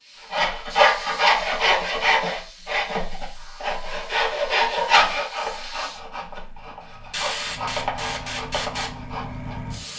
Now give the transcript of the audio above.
(no speech)